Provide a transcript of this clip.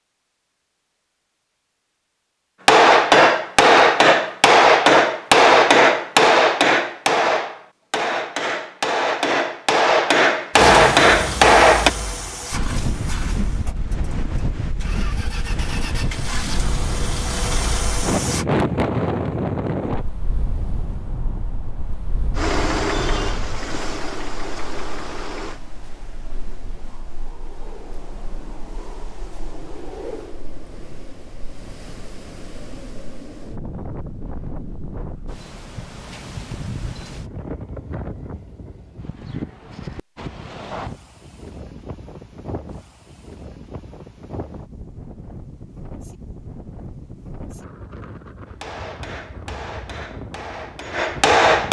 (no speech)